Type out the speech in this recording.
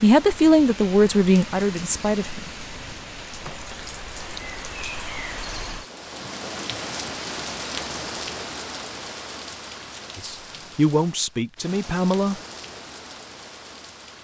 He had the feeling that the words were being uttered in spite of him. You won't speak to me, Pamela?